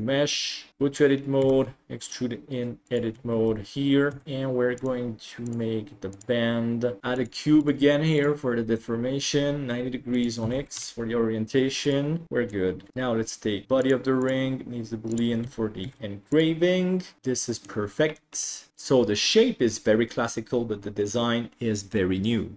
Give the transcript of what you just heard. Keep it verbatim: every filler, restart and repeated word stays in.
mesh, go to edit mode, extrude in edit mode here, and we're going to make the bend. Add a cube again here for the deformation, ninety degrees on X for the orientation. We're good. Now let's take body of the ring, needs the boolean for the engraving. This is perfect. So the shape is very classical, but the design is very new.